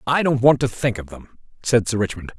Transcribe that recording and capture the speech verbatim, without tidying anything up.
"I don't want to think of them," said Sir Richmond.